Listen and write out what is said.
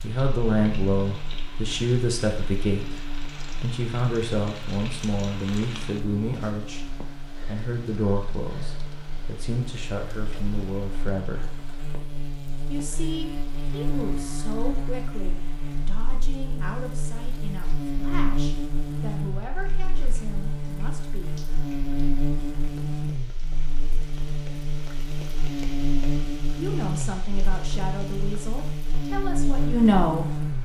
She held the lamp low to shew the step of the gate, and she found herself once more beneath the gloomy arch, and heard the door close, that seemed to shut her from the world forever. You see, he moved so quickly, dodging out of sight in a flash, that whoever catches him must be. You know something about Shadow the Weasel. Tell us what you know.